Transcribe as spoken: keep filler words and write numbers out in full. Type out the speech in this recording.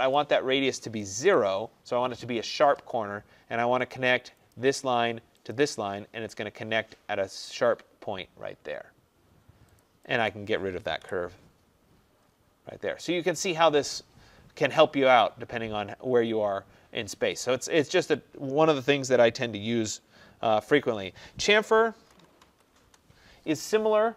I want that radius to be zero, so I want it to be a sharp corner, and I want to connect this line to this line, and it's going to connect at a sharp point right there. And I can get rid of that curve right there. So you can see how this can help you out depending on where you are in space. So it's, it's just a, one of the things that I tend to use uh, frequently. Chamfer is similar